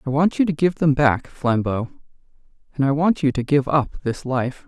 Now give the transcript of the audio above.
I want you to give them back, Flambeau, and I want you to give up this life.